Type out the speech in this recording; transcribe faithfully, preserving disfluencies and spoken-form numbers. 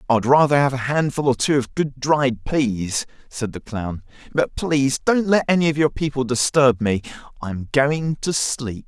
"I'd rather have a handful or two of good dried peas," said the clown. "But please don't let any of your people disturb me. I'm going to sleep."